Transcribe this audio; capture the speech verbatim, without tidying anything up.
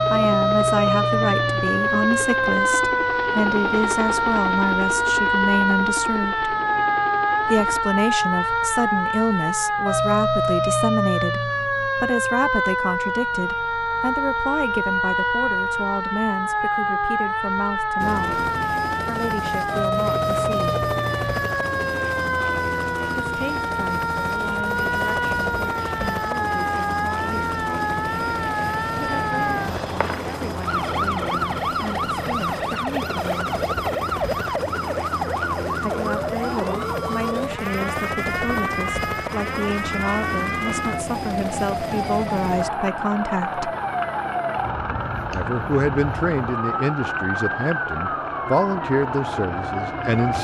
I am, as I have the right to be, on a sick list, and it is as well my rest should remain undisturbed. The explanation of sudden illness was rapidly disseminated, but as rapidly contradicted, and the reply given by the porter to all demands quickly repeated from mouth to mouth, "Her ladyship will not receive." This case, therefore, lie in the direction which like the ancient author, must not suffer himself to be vulgarized by contact. Who had been trained in the industries at Hampton volunteered their services and